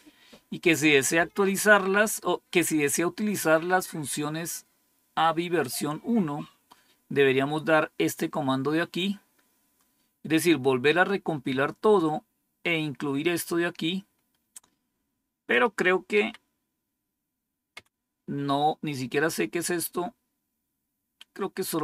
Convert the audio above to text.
y que si desea actualizarlas o que si desea utilizar las funciones AVI versión 1, deberíamos dar este comando de aquí, es decir, volver a recompilar todo e incluir esto de aquí, pero creo que no, ni siquiera sé qué es esto, creo que solo